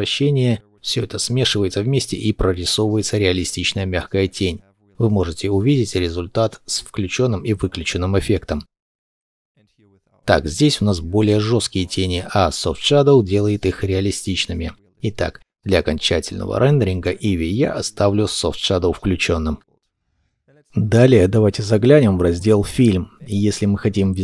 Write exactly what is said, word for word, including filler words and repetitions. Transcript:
Вращение, все это смешивается вместе и прорисовывается реалистичная мягкая тень. Вы можете увидеть результат с включенным и выключенным эффектом. Так, здесь у нас более жесткие тени, а Soft Shadow делает их реалистичными. Итак, для окончательного рендеринга Eevee я оставлю Soft Shadow включенным. Далее давайте заглянем в раздел «Фильм». Если мы хотим